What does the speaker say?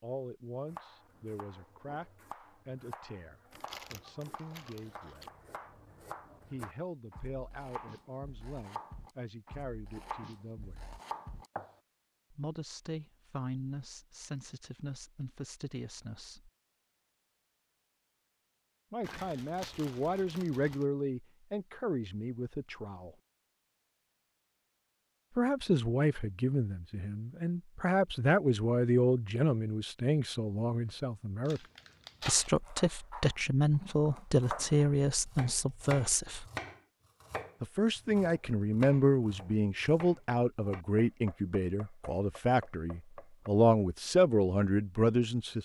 All at once there was a crack and a tear, and something gave way. He held the pail out at arm's length as he carried it to the dumbwaiter. Modesty, fineness, sensitiveness, and fastidiousness. My kind master waters me regularly and curries me with a trowel. Perhaps his wife had given them to him, and perhaps that was why the old gentleman was staying so long in South America. Destructive, detrimental, deleterious, and subversive. The first thing I can remember was being shoveled out of a great incubator called a factory, along with several hundred brothers and sisters.